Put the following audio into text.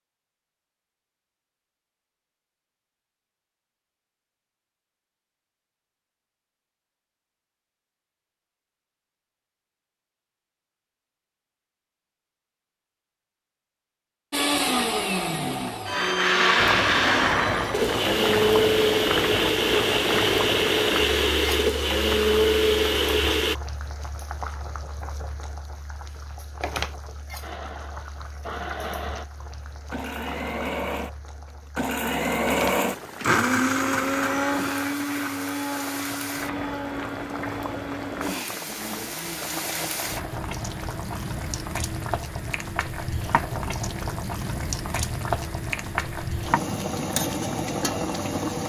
(no speech)